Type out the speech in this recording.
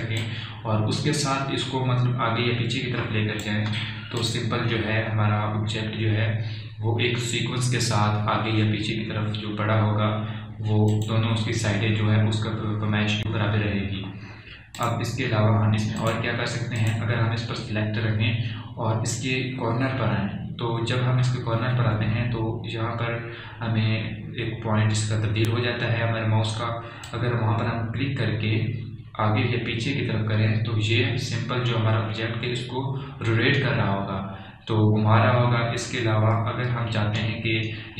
और उसके साथ इसको मतलब आगे या पीछे की तरफ लेकर जाएं तो सिंपल जो है हमारा ऑब्जेक्ट जो है वो एक सीक्वेंस के साथ आगे या पीछे की तरफ जो बड़ा होगा वो दोनों उसकी साइडें जो है उसका पैमाइश बराबर रहेगी। अब इसके अलावा हम इसमें और क्या कर सकते हैं, अगर हम इस पर सिलेक्ट रखें और इसके कॉर्नर पर आएँ तो जब हम इसके कॉर्नर पर आते हैं तो यहाँ पर हमें एक पॉइंट इसका तब्दील हो जाता है हमारे माउस का। अगर वहाँ पर हम क्लिक करके आगे या पीछे की तरफ करें तो ये सिंपल जो हमारा ऑब्जेक्ट है इसको रोटेट कर रहा होगा तो घुमा रहा होगा। इसके अलावा अगर हम चाहते हैं कि